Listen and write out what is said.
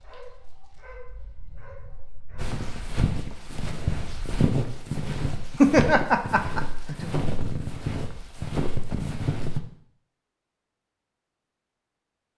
(no speech)